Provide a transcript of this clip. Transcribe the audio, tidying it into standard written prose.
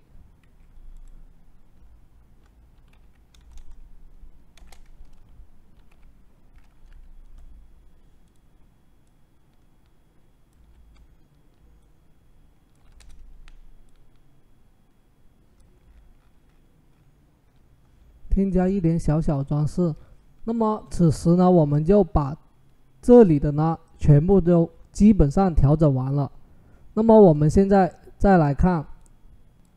添加一点小小装饰。那么此时呢，我们就把这里的呢全部都基本上调整完了。那么我们现在再来看